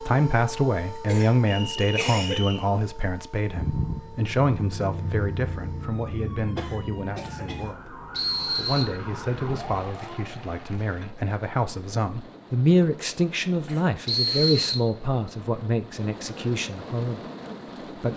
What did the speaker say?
Time passed away, and the young man stayed at home doing all his parents bade him, and showing himself very different from what he had been before he went out to see the world. But one day he said to his father that he should like to marry and have a house of his own. The mere extinction of life is a very small part of what makes an execution horrible. But